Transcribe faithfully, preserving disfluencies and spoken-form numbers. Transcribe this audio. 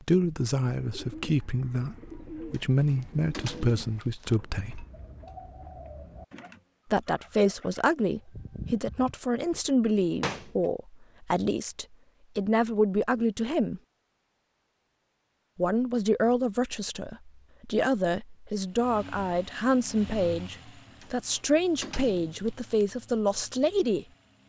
duly desirous of keeping that which many meritorious persons wish to obtain. That that face was ugly, he did not for an instant believe, or, at least, it never would be ugly to him. One was the Earl of Rochester, the other his dark-eyed, handsome page, that strange page with the face of the lost lady.